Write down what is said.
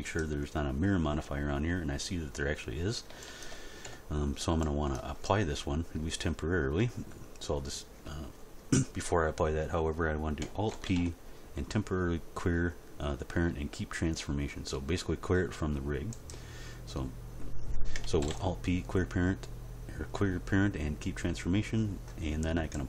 Make sure there's not a mirror modifier on here, and I see that there actually is. So I'm going to want to apply this one, at least temporarily. So I'll just, before I apply that, however, I want to do Alt-P and temporarily clear the parent and keep transformation. So basically clear it from the rig. So with Alt-P, clear parent and keep transformation, and then I can